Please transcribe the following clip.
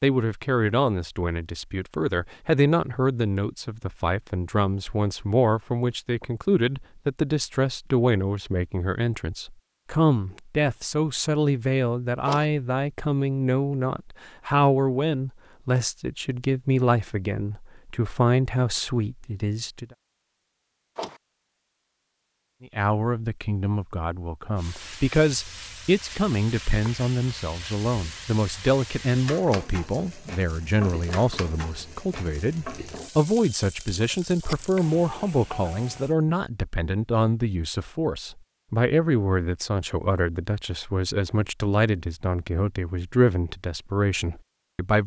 They would have carried on this duenna dispute further, had they not heard the notes of the fife and drums once more, from which they concluded that the distressed duenna was making her entrance. "Come, death so subtly veiled, that I thy coming know not how or when, lest it should give me life again, to find how sweet it is to die." The hour of the kingdom of God will come, because its coming depends on themselves alone. The most delicate and moral people, they are generally also the most cultivated, avoid such positions and prefer more humble callings that are not dependent on the use of force. By every word that Sancho uttered, the Duchess was as much delighted as Don Quixote was driven to desperation. By